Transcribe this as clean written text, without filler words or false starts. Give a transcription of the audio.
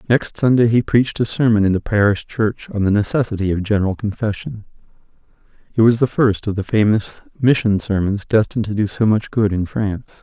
Next Sunday he preached a sermon in the parish church on the necessity of general confession. It was the first of the famous mission sermons destined to do so much good in France.